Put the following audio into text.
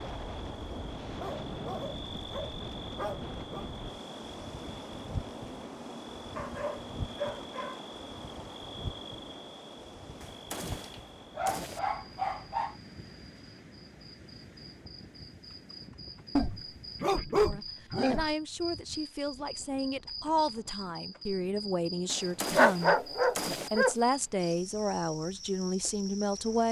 And I am sure that she feels like saying it all the time. Period of waiting is sure to come, and its last days or hours generally seem to melt away.